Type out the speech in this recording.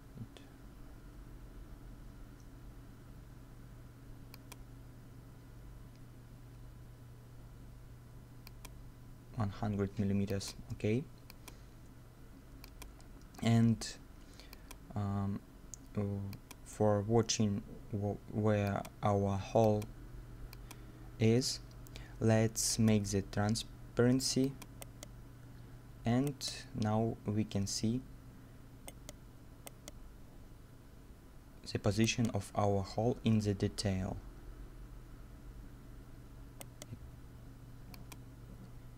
$100 okay. And for watching where our hole is, let's make the transparency, and now we can see the position of our hole in the detail.